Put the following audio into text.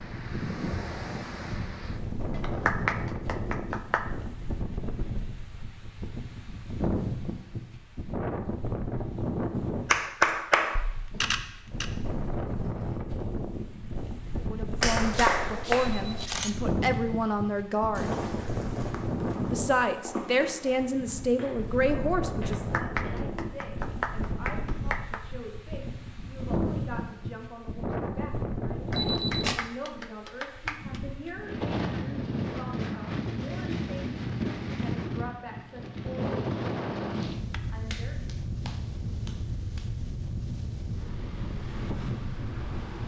It would have flown back before him and put everyone on their guard. Besides, there stands in the stable a gray horse which is mighty big, and if either top should show his face, you have only got to jump on the horse's back and ride away, and nobody on earth can have the nearer danger to the strong top more in safety than has brought back such old. I am very